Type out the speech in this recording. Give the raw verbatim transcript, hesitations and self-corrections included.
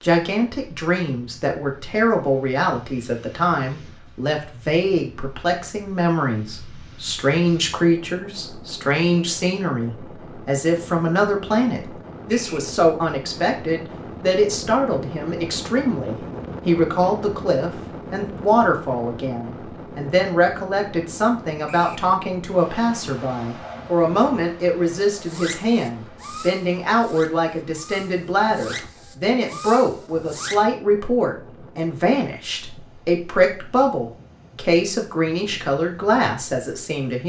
Gigantic dreams that were terrible realities at the time left vague, perplexing memories. Strange creatures, strange scenery, as if from another planet. This was so unexpected that it startled him extremely. He recalled the cliff and waterfall again, and then recollected something about talking to a passerby. For a moment it resisted his hand, bending outward like a distended bladder. Then it broke with a slight report and vanished. A pricked bubble, case of greenish-colored glass, as it seemed to him.